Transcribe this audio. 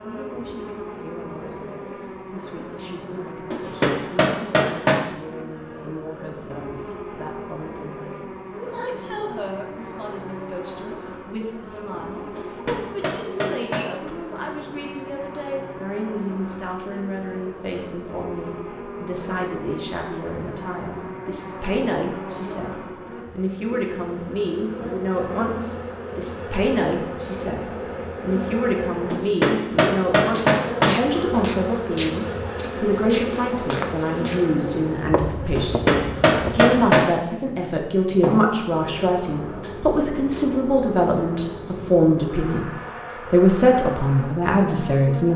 Whenever she came up here, a lot of times, so sweet, she denied us admission. The more we begged her to leave, the more her son, that fond delay. "All I tell her," responded Miss Gostar, with a smile, "about the Virginia lady of whom I was reading the other day." Marian was even stouter and redder in the face than formerly, and decidedly shabbier in attire. "This is pay night," she said, "and if you were to come with me, you would know at once I ventured upon several themes with a greater frankness than I had used in Anticipations. I came out of that second effort guilty of much rash writing, but with considerable development of formed opinion. They were set upon by their adversaries, and the